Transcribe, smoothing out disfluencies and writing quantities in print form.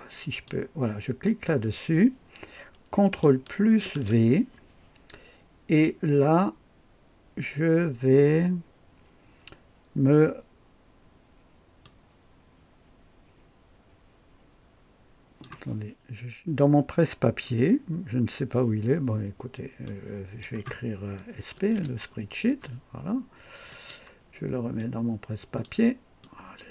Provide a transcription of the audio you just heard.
si je peux, voilà, je clique là-dessus, CTRL plus V, et là, je vais me attendez, dans mon presse-papier, je ne sais pas où il est, bon écoutez, je vais écrire SP, le spreadsheet, voilà, je le remets dans mon presse-papier,